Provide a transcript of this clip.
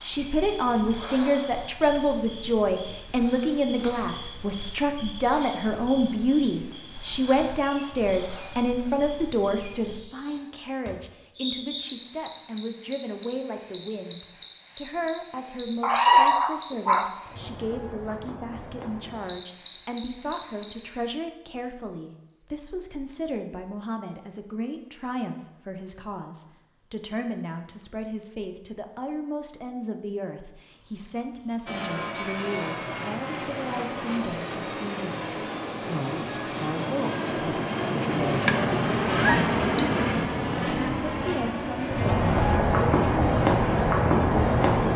She put it on with fingers that trembled with joy, and looking in the glass, was struck dumb at her own beauty. She went downstairs, and in front of the door stood a fine carriage, into which she stepped and was driven away like the wind. To her, as her most faithful servant, she gave the lucky basket in charge, and besought her to treasure it carefully. This was considered by Mohammed as a great triumph for his cause. Determined now to spread his faith to the uttermost ends of the earth, he sent messengers to the rulers of all the civilized kingdoms that he knew. "Now our worlds are tribal units. Come and lead them." And he took the egg from the throne and placed it in the hands of the first of the rulers.